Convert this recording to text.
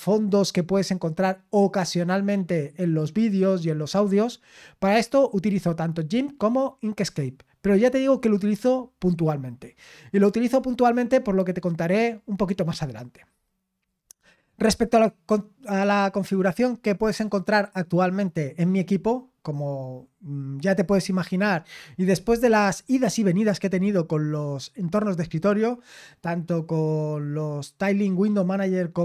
fondos que puedes encontrar ocasionalmente en los vídeos y en los audios. Para esto utilizo tanto GIMP como Inkscape, pero ya te digo que lo utilizo puntualmente. Y lo utilizo puntualmente por lo que te contaré un poquito más adelante. Respecto a la configuración que puedes encontrar actualmente en mi equipo, como ya te puedes imaginar, y después de las idas y venidas que he tenido con los entornos de escritorio, tanto con los Tiling Window Manager como